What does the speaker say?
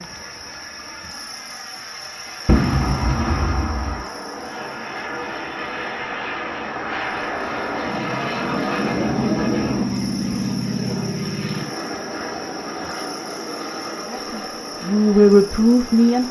You will reprove me and